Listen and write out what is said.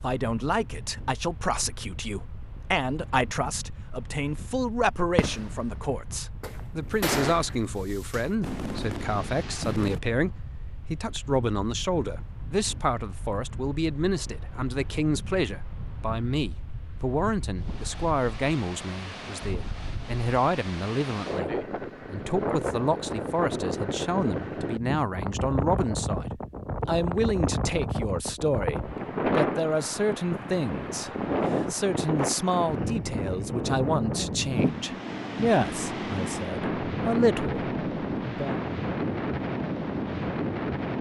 If I don't like it, I shall prosecute you. And, I trust, obtain full reparation from the courts. The prince is asking for you, friend, said Carfax, suddenly appearing. He touched Robin on the shoulder. This part of the forest will be administered, under the king's pleasure, by me. For Warrington, the squire of Gamel's man, was there, and had eyed him malevolently, and talk with the Locksley foresters had shown them to be now ranged on Robin's side. I am willing to take your story, but there are certain things, certain small details which I want to change. Yes, I said, a little.